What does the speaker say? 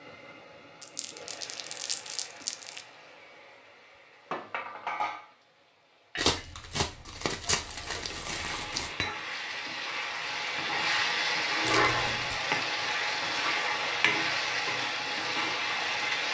(no speech)